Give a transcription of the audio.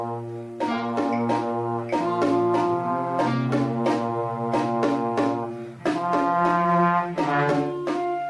(no speech)